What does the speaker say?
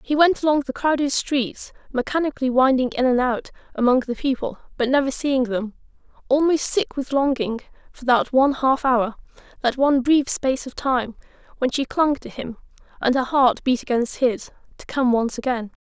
He went along the crowded streets, mechanically winding in and out among the people, but never seeing them, almost sick with longing for that 1/2 hour, that one brief space of time, when she clung to him, and her heart beat against his, to come once again.